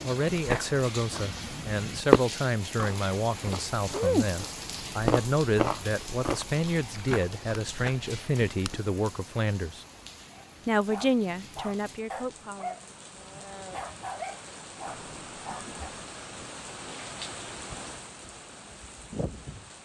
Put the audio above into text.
Already at Saragossa, and several times during my walking south from thence, I had noted that what the Spaniards did had a strange affinity to the work of Flanders. Now, Virginia, turn up your coat collar.